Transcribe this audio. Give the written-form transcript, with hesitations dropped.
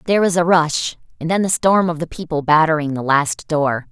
There was a rush, and then the storm of the people battering the last door.